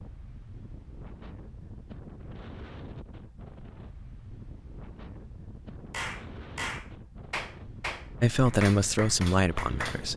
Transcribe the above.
I felt that I must throw some light upon matters.